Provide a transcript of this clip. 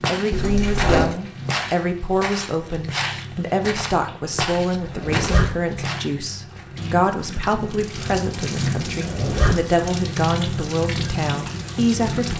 Every green was young, every pore was open, and every stalk was swollen with the racing currents of juice. God was palpably present in the country, and the devil had gone with the world to town. Ease after